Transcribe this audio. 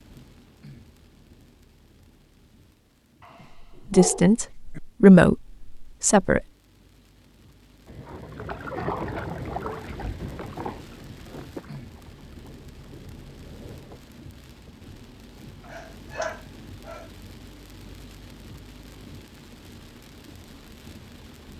Distant, remote, separate.